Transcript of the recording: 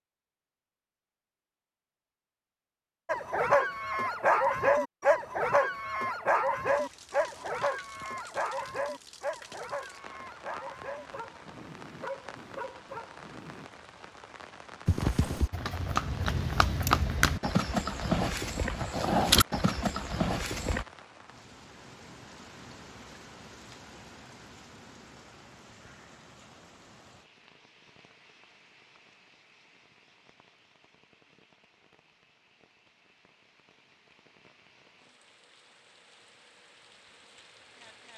(no speech)